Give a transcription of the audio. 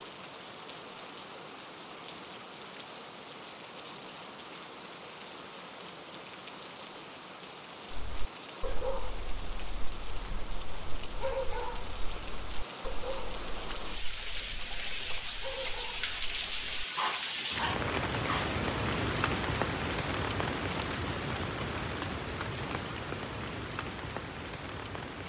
(no speech)